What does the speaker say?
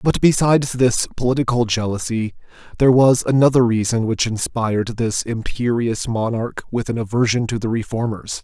But besides this political jealousy, there was another reason which inspired this imperious monarch with an aversion to the reformers.